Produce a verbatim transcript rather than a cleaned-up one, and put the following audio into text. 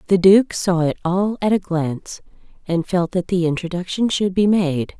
The Duke saw it all at a glance, and felt that the introduction should be made.